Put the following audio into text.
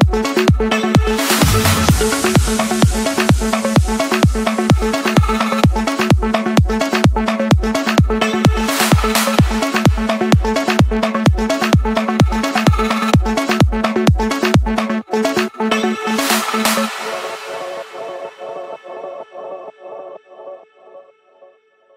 (no speech)